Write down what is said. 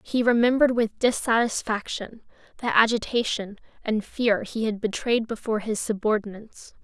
He remembered with dissatisfaction the agitation and fear he had betrayed before his subordinates.